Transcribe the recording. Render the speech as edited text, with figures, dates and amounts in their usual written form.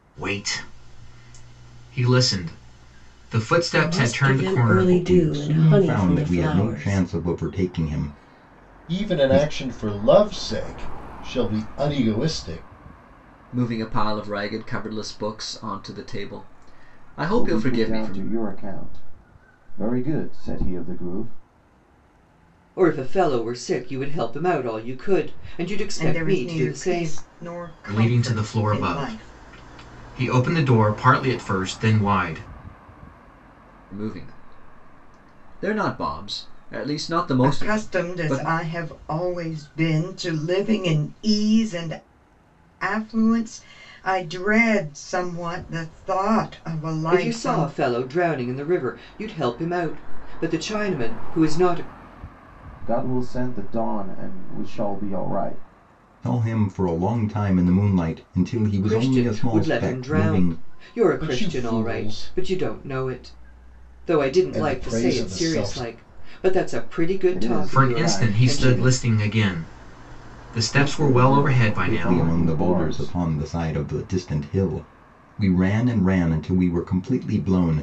Wait. He listened. The footsteps had turned the corner. Early dew and honey found that we had no chance of overtaking him. Even an action for love's sake shall be unegoistic. Moving a pile of ragged, coverless books onto the table. I hope you'll forgive me for your account. Very good, said he of the groove. Or if a fellow were sick, you would help him out all you could, and you'd expect me to do the same. Leading to the floor above. He opened the door, partly at first, then wide. Removing them. They're not bombs. At least not the most accustomed as I have always been to living in ease and affluence, I dread somewhat the thought of a life. If you saw a fellow drowning in the river, you'd help him out. But the Chinaman, who is not... God will send the dawn, and we shall be all right. Saw him for a long time in the moonlight, until he was only a small speck moving. You're a Christian, all right, but you don't know it. Though I didn't like to say it serious-like. But that's a pretty good talk. For an instant he stood listening again. The steps were well overhead by now. Among the boulders upon the side of the distant hill. We ran and ran until we were completely blown.